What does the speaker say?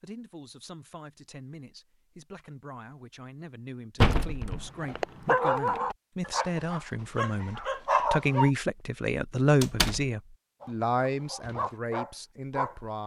At intervals of some 5 to 10 minutes, his blackened briar, which I never knew him to clean or scrape, would go out. Smith stared after him for a moment, tugging reflectively at the lobe of his ear. Limes and grapes in their prime.